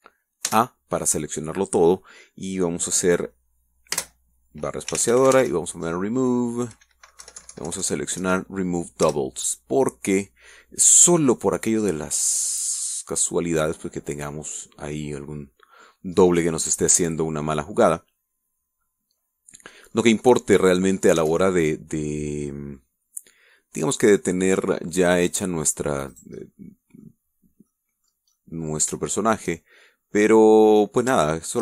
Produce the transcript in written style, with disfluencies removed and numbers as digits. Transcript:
A para seleccionarlo todo. Y vamos a hacer barra espaciadora y vamos a poner remove. Vamos a seleccionar remove doubles, porque solo por aquello de las casualidades, pues que tengamos ahí algún doble que nos esté haciendo una mala jugada, lo que importe realmente a la hora digamos que de tener ya hecha nuestro personaje. Pero pues nada,